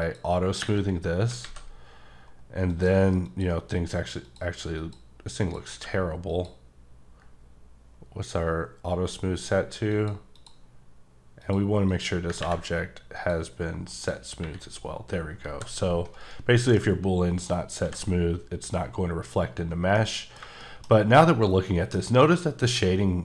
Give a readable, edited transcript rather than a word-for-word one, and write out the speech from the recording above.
auto smoothing this, and then, you know, things actually this thing looks terrible. What's our auto smooth set to? And we want to make sure this object has been set smooth as well. There we go. So basically, if your boolean's not set smooth, it's not going to reflect in the mesh. But now that we're looking at this, notice that the shading